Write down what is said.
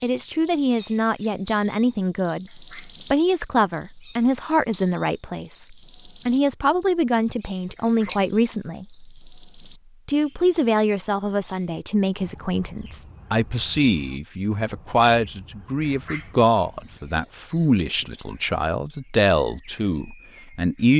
It is true that he has not yet done anything good, but he is clever, and his heart is in the right place, and he has probably begun to paint only quite recently. Do please avail yourself of a Sunday to make his acquaintance. I perceive you have acquired a degree of regard for that foolish little child, Adele, too, and